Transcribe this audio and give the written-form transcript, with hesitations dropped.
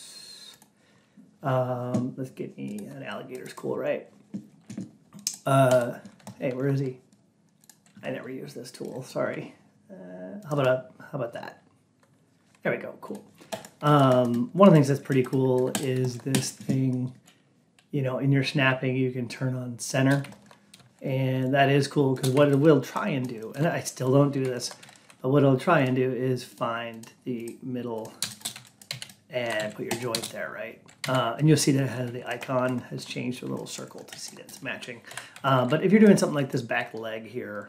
Let's get me an alligator's cool, right? Hey, where is he? I never use this tool. Sorry. How about that? There we go. Cool. One of the things that's pretty cool is this thing. You know, in your snapping, you can turn on center, and that is cool because what it will try and do, and I still don't do this, but what it'll try and do is find the middle and put your joint there, right? And you'll see that the icon has changed to a little circle to see that it's matching. But if you're doing something like this back leg here,